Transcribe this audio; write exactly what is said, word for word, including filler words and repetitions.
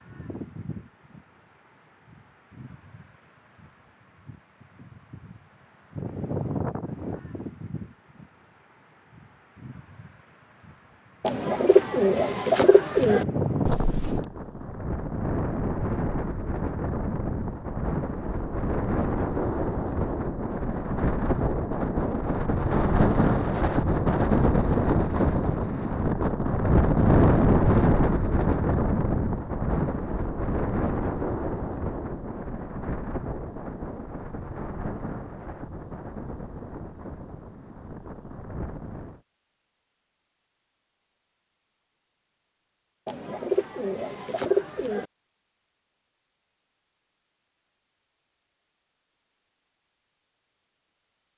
(no speech)